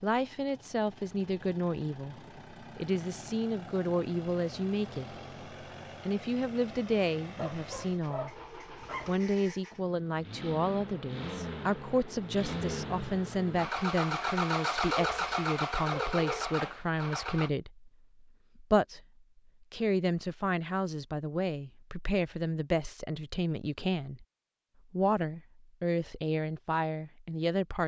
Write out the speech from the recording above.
Life in itself is neither good nor evil. It is the scene of good or evil as you make it. And if you have lived a day, you have seen all. One day is equal and like to all other days. Our courts of justice often send back condemned criminals to be executed upon the place where the crime was committed. But carry them to fine houses by the way. Prepare for them the best entertainment you can. Water, earth, air, and fire, and the other parts